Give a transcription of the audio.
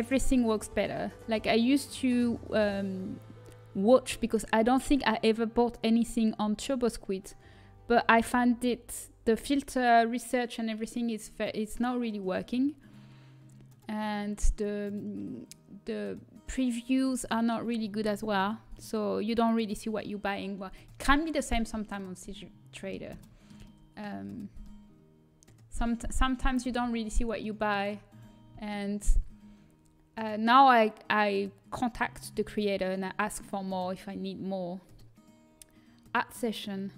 everything works better. Like I used to watch, because I don't think I ever bought anything on TurboSquid, but I find it, the filter research and everything it's not really working, and the previews are not really good as well, so you don't really see what you're buying. But it can be the same sometimes on CG Trader. Sometimes you don't really see what you buy, and now I contact the creator and I ask for more if I need more. Ad session.